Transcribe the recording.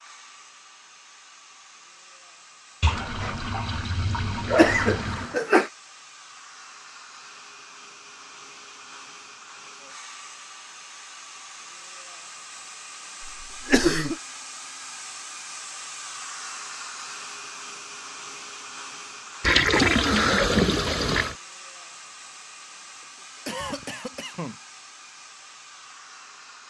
(no speech)